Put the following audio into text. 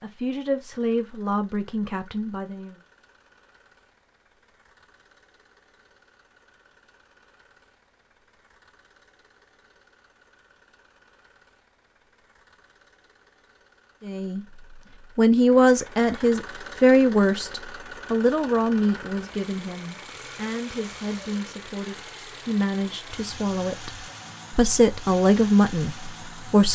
A fugitive slave law-breaking captain by the name when he was at his very worst, a little raw meat was given him, and his head being supported, he managed to swallow it. Opposite a leg of mutton, or